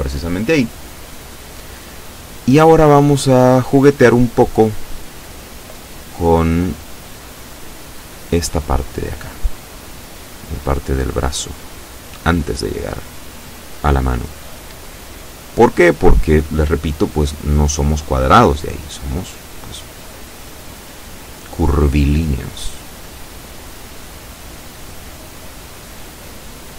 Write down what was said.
precisamente ahí. Y ahora vamos a juguetear un poco con esta parte de acá, la parte del brazo, antes de llegar a la mano. ¿Por qué? Porque, les repito, pues no somos cuadrados de ahí, somos pues curvilíneos.